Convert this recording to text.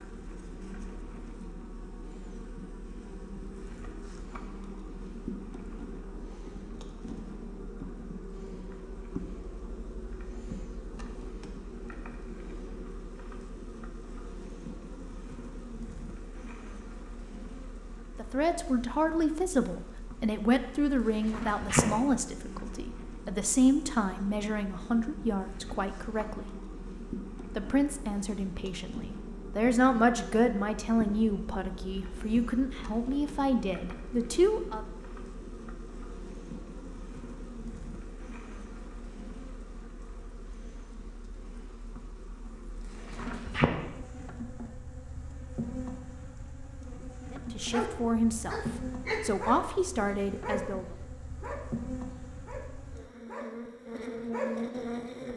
The threads were hardly visible, and it went through the ring without the smallest difficulty, at the same time measuring 100 yards quite correctly. The prince answered impatiently, "There's not much good my telling you, Puddocky, for you couldn't help me if I did." The two to shift for himself, so off he started as though